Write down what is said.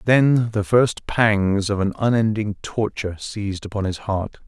Then the first pangs of an unending torture seized upon his heart.